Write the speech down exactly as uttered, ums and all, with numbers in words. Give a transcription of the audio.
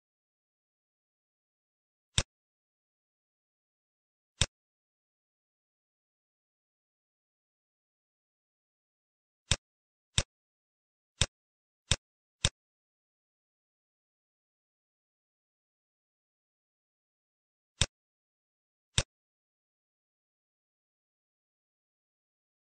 (no speech)